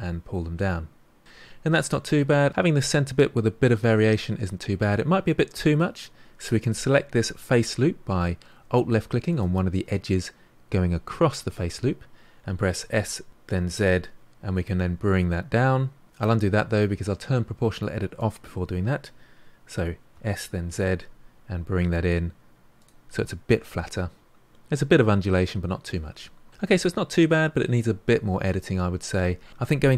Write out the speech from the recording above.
and pull them down. And that's not too bad. Having the center bit with a bit of variation isn't too bad. It might be a bit too much, so we can select this face loop by Alt left clicking on one of the edges going across the face loop and press S then Z, and we can then bring that down. I'll undo that though because I'll turn proportional edit off before doing that. So S then Z and bring that in so it's a bit flatter. There's a bit of undulation but not too much. Okay, so it's not too bad, but it needs a bit more editing, I would say. I think going